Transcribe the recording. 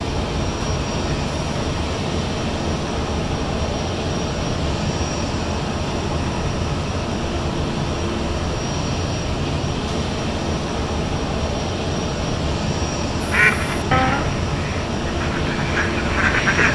(no speech)